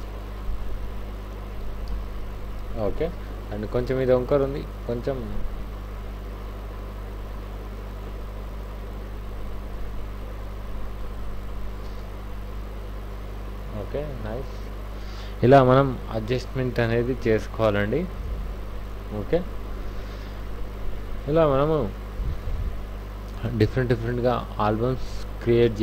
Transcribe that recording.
Okay, and కొంచెం ఇది వంకర ఉంది, కొంచెం ఓకే నైస్. ఇలా మనం అడ్జస్ట్మెంట్ అనేది చేసుకోవాలండి. ఓకే, ఇలా మనము డిఫరెంట్గా ఆల్బమ్స్ క్రియేట్